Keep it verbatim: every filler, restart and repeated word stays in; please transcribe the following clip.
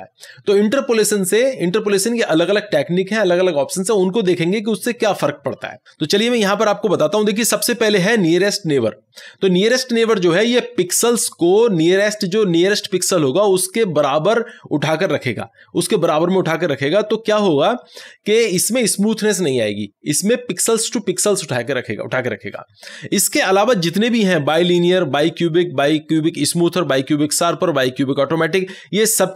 तो इंटरपोलेशन से इंटरपोलेशन की अलग अलग टेक्निक है, अलग अलग ऑप्शन है, उनको देखेंगे कि उससे क्या फर्क पड़ता है। तो चलिए मैं यहां पर आपको बताता हूं। देखिए सबसे पहले है नियरेस्ट नेबर। तो नियरेस्ट नेबर जो है ये पिक्सल्स को नियरेस्ट जो नियरेस्ट पिक्सल होगा उसके बराबर उठाकर रखेगा, उसके बराबर में उठाकर रखेगा। तो क्या होगा कि इसमें स्मूथनेस नहीं आएगी, इसमें पिक्सल्स टू पिक्सल्स उठाकर रखेगा उठाकर रखेगा इसके अलावा जितने भी हैं बाइलिनियर, बाइक्यूबिक, बाइक्यूबिक स्मूथर, बाइक्यूबिक शार्पर, बाइक्यूबिक ऑटोमेटिक, ये सब